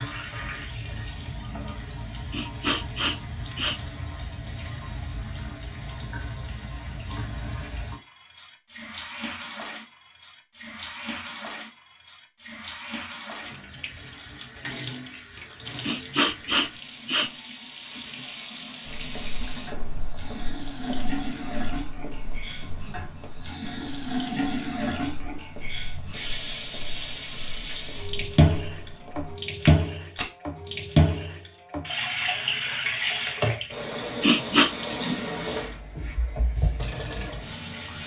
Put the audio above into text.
(no speech)